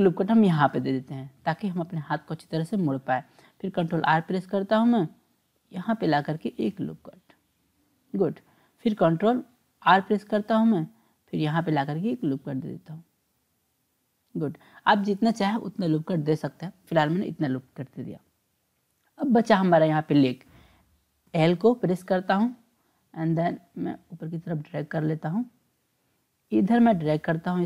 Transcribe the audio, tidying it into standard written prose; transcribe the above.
Loop cut हम यहाँ पे दे देते हैं ताकि हम अपने हाथ को अच्छी तरह से मोड़ पाए। फिर कंट्रोल R प्रेस करता हूँ मैं, यहाँ पे ला करके एक लूप कट, गुड। फिर कंट्रोल R प्रेस करता हूँ मैं, फिर यहाँ पे ला करके एक लूप कट दे देता हूँ, गुड। आप जितना चाहे उतना लूप कट दे सकते हैं, फिलहाल मैंने इतना लूप कट दे दिया। अब बचा हमारा यहाँ पे लेग, L को प्रेस करता हूँ एंड देन मैं ऊपर की तरफ ड्रैग कर लेता हूँ, इधर मैं ड्रैग करता हूँ